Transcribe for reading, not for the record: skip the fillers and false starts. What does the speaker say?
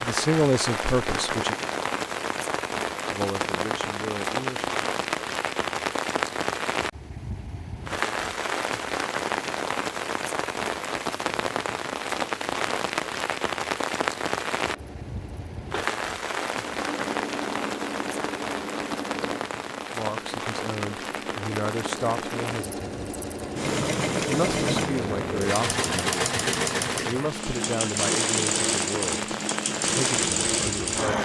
The singleness of purpose, which is well, if the rich endure English. Walks of his own, and he neither stops nor hesitates. You must excuse my curiosity, and you must put it down to my ignorance of the world. Take it from me,